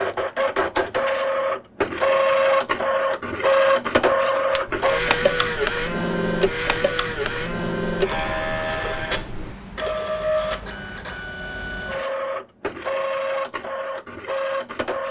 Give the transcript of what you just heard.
(no speech)